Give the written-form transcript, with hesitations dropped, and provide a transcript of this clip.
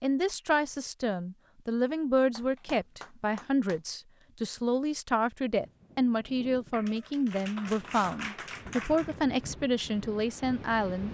In this trisystern the living birds were kept by hundreds to slowly starve to death, and material for making them were found. Report of an expedition to Laysan Island